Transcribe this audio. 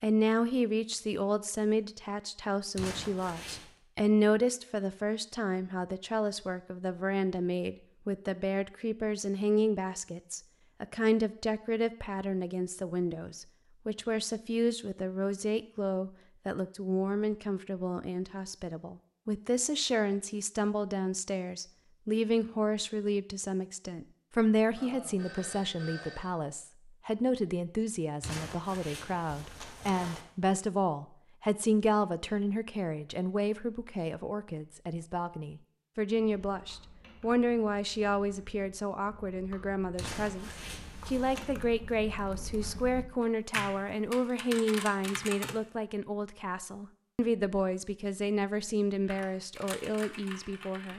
And now he reached the old semi-detached house in which he lodged, and noticed for the first time how the trellis work of the veranda made, with the bared creepers and hanging baskets, a kind of decorative pattern against the windows, which were suffused with a roseate glow that looked warm and comfortable and hospitable. With this assurance he stumbled downstairs, leaving Horace relieved to some extent. From there he had seen the procession leave the palace, had noted the enthusiasm of the holiday crowd, and, best of all, had seen Galva turn in her carriage and wave her bouquet of orchids at his balcony. Virginia blushed, wondering why she always appeared so awkward in her grandmother's presence. She liked the great gray house whose square corner tower and overhanging vines made it look like an old castle. She envied the boys because they never seemed embarrassed or ill at ease before her.